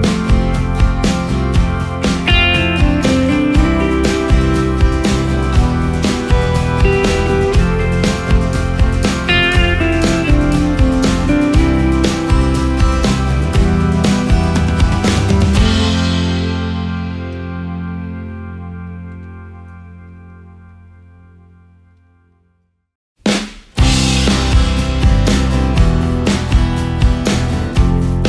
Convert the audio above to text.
(no speech)